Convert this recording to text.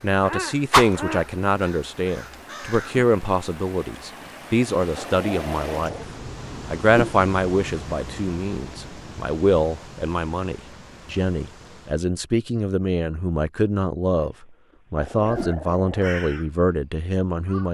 Now, to see things which I cannot understand, to procure impossibilities, these are the study of my life. I gratify my wishes by two means, my will and my money. Jenny, as in speaking of the man whom I could not love, my thoughts involuntarily reverted to him on whom I